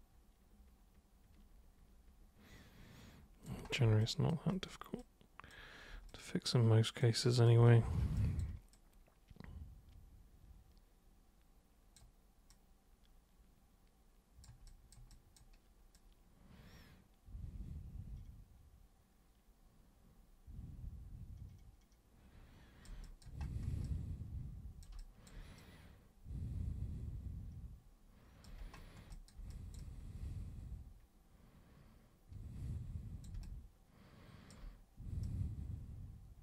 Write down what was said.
Generally it's not that difficult to fix in most cases anyway.